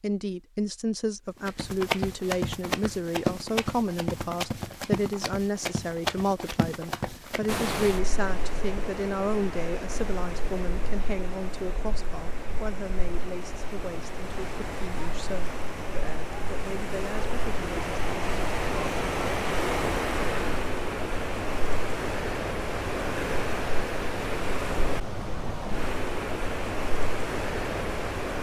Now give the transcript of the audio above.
Indeed, instances of absolute mutilation and misery are so common in the past that it is unnecessary to multiply them, but it is really sad to think that in our own day a civilized woman can hang on to a crossbar while her maid laces her waist into a 15-inch circle. But maybe the last